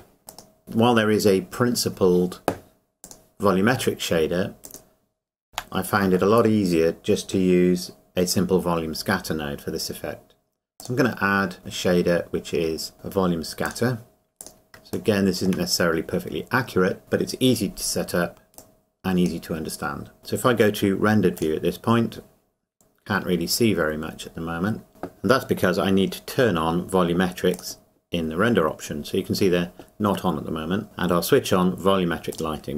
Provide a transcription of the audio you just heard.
while there is a principled volumetric shader, I find it a lot easier just to use a simple volume scatter node for this effect. So I'm going to add a shader which is a volume scatter. So again, this isn't necessarily perfectly accurate, but it's easy to set up and easy to understand. So if I go to rendered view at this point, can't really see very much at the moment. And that's because I need to turn on volumetrics in the render option. So you can see they're not on at the moment. And I'll switch on volumetric lighting.